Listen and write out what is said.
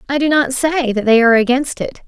I do not say that they are against it.